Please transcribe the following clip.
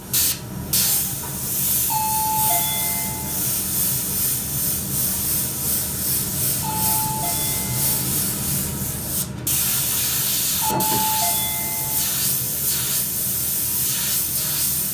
(no speech)